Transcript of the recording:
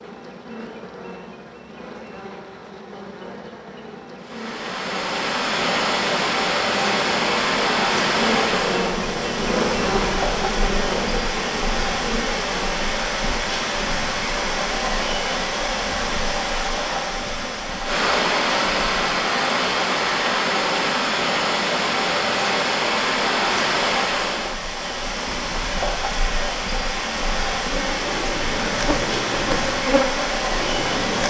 (no speech)